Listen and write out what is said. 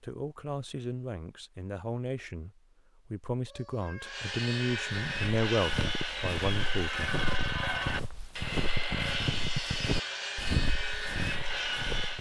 To all classes and ranks in the whole nation, we promise to grant a diminution in their wealth by 1/4.